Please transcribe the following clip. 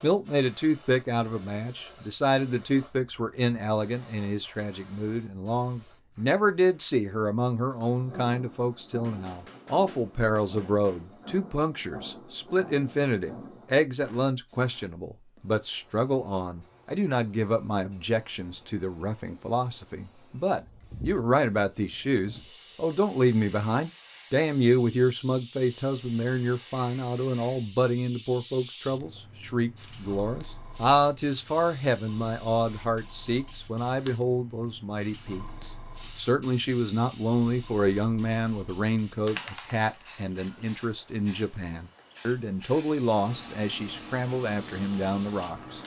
Milt made a toothpick out of a match, decided the toothpicks were inelegant in his tragic mood, and longed never did see her among her own kind of folks till now. Awful perils of road. 2 punctures. Split infinitive. Eggs at lunch questionable. But struggle on. I do not give up my objections to the roughing philosophy. But you were right about these shoes. Oh, don't leave me behind. Damn you, with your smug-faced husband there in your fine auto and all butting into poor folks' troubles, shrieked Dolores. Ah, 'tis far heaven my awed heart seeks when I behold those mighty peaks. Certainly she was not lonely for a young man with a raincoat, a cat, and an interest in Japan. And totally lost as she scrambled after him down the rocks.